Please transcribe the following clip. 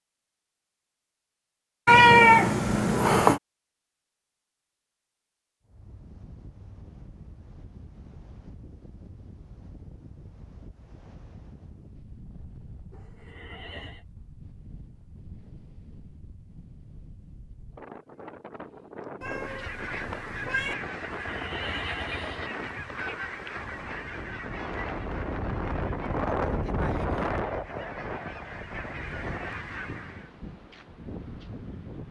(no speech)